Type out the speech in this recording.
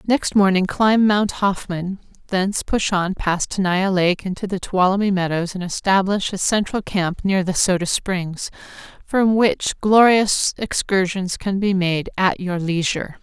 Next morning climb Mount Hoffman, thence push on past Tenaya Lake into the Tuolumne Meadows and establish a central camp near the Soda Springs, from which glorious excursions can be made at your leisure.